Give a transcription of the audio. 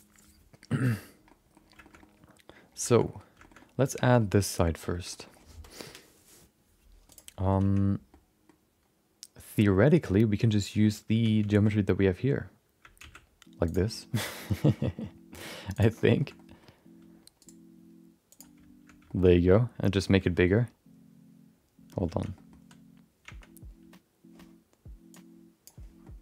So let's add this side first. Theoretically, we can just use the geometry that we have here. Like this. I think. There you go. And just make it bigger. Hold on.